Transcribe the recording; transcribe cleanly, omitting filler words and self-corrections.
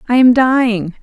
I am dying.